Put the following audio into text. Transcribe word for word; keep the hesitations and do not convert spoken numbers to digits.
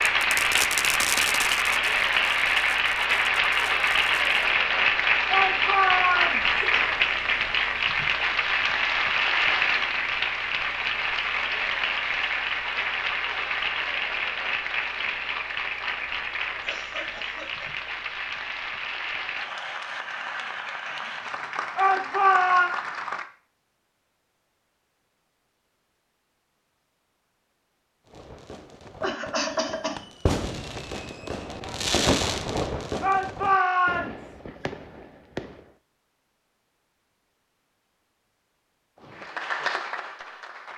(no speech)